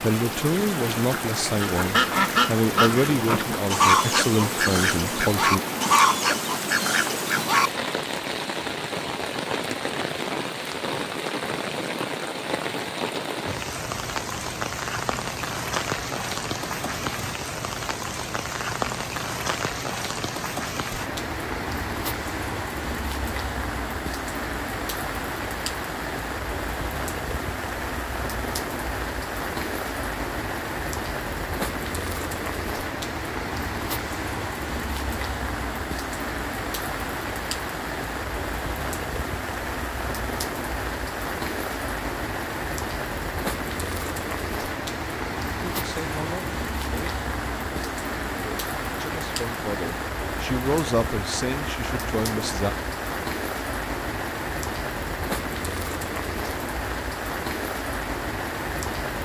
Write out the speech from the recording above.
The Notori was not less sanguine, having already written on her excellent French and poultry. She rose up and saying she should join Mrs.